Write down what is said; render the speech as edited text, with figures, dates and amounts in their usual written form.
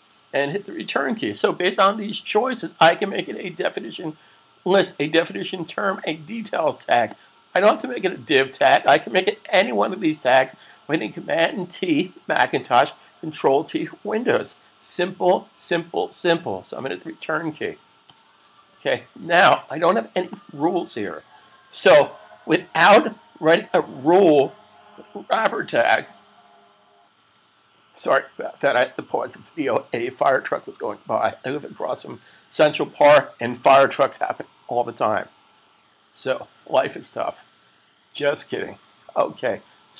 and hit the return key. So based on these choices, I can make it a definition list, a definition term, a details tag. I don't have to make it a div tag. I can make it any one of these tags by hitting Command-T, Macintosh, Control-T, Windows. Simple, simple, simple. So I'm going to hit the return key. Okay, now I don't have any rules here. So without writing a rule wrapper tag, sorry about that, I had to pause the video. A fire truck was going by. I live across from Central Park, and fire trucks happen all the time. So life is tough. Just kidding. Okay.